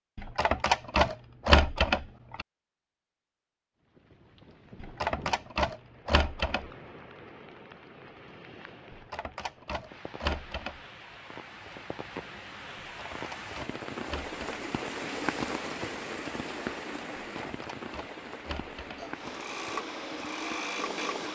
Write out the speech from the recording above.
(no speech)